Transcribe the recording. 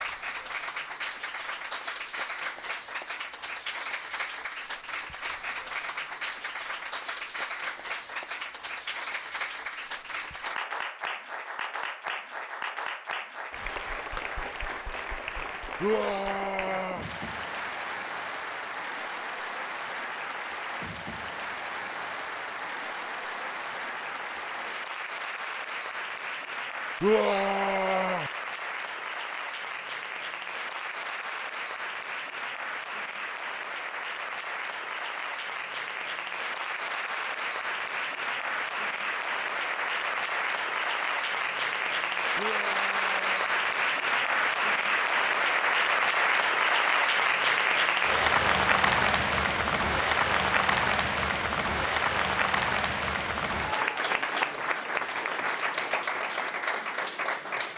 (no speech)